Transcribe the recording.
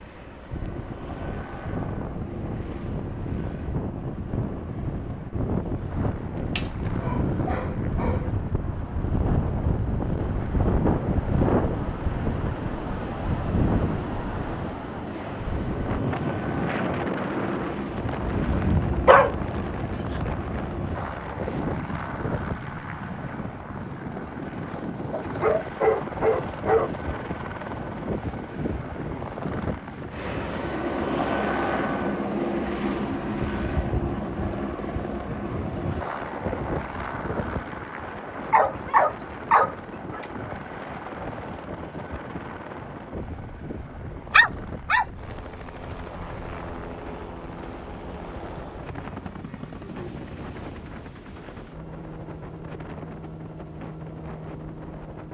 (no speech)